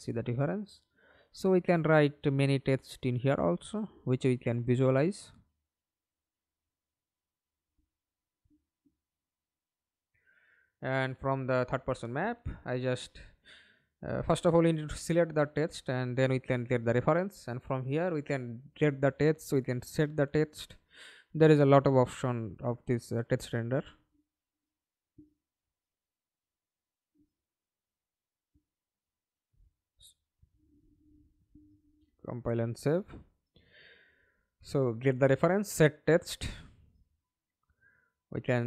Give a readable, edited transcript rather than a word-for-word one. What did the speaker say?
See the difference? So we can write many text in here also, which we can visualize. And from the third person map, I just first of all we need to select the text, and then we can get the reference, and from here we can get the text, so we can set the text. There is a lot of option of this text render. Compile and save. So get the reference, set text. We can